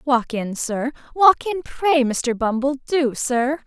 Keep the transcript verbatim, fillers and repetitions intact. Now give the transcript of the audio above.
"Walk in, sir. Walk in, pray, Mister Bumble, do, sir."